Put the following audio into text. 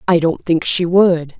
I don't think she would.